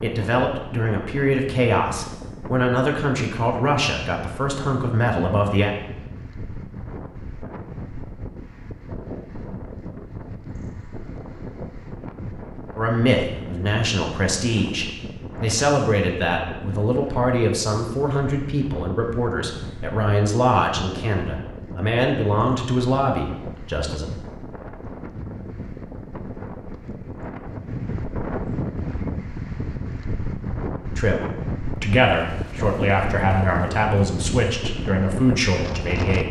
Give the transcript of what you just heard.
It developed during a period of chaos, when another country called Russia got the first hunk of metal above the atom. Or a myth of national prestige. They celebrated that with a little party of some 400 people and reporters at Ryan's Lodge in Canada. A man belonged to his lobby, just as a trip. Together, shortly after having our metabolism switched during a food shortage of '88.